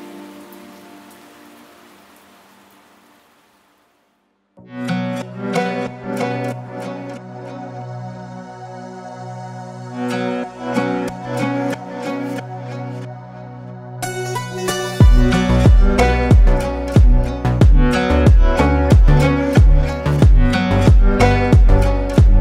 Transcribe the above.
(no speech)